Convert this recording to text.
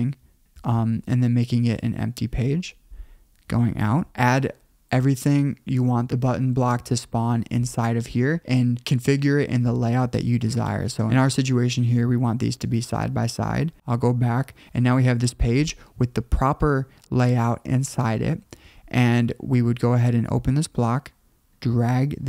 and then making it an empty page. Going out, add everything you want the button block to spawn inside of here and configure it in the layout that you desire. So in our situation here, we want these to be side by side. I'll go back and now we have this page with the proper layout inside it. And we would go ahead and open this block, drag